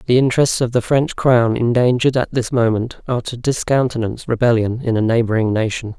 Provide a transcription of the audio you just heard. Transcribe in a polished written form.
The interests of the French crown endangered at this moment are to discountenance rebellion in a neighbouring nation.